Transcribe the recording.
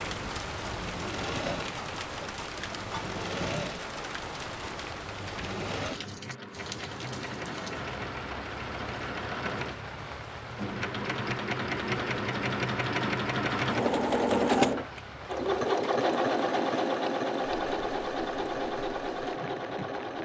(no speech)